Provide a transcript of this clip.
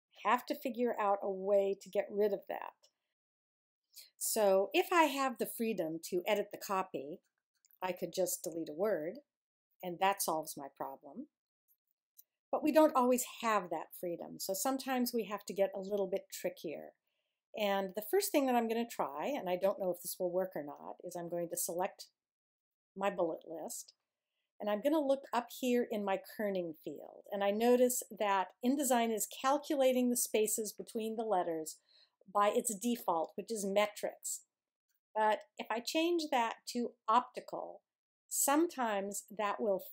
I have to figure out a way to get rid of that. So if I have the freedom to edit the copy, I could just delete a word, and that solves my problem. But we don't always have that freedom, so sometimes we have to get a little bit trickier. And the first thing that I'm going to try, and I don't know if this will work or not, is I'm going to select my bullet list, and I'm going to look up here in my kerning field. And I notice that InDesign is calculating the spaces between the letters by its default, which is metrics. But if I change that to optical, sometimes that will